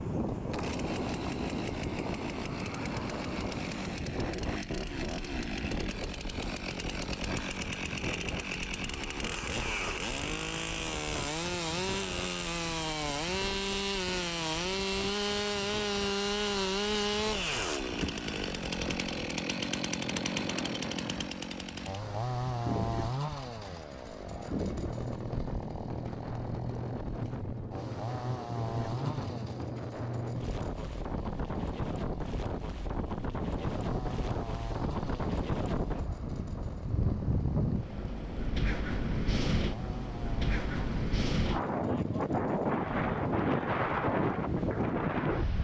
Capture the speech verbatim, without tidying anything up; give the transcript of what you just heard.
(no speech)